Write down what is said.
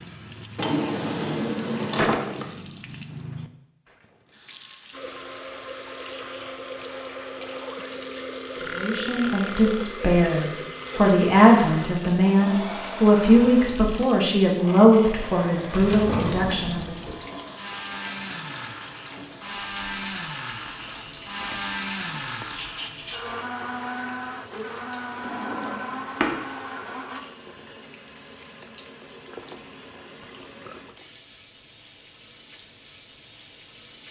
Of despair for the advent of the man who a few weeks before she had loathed for his brutal abduction of her.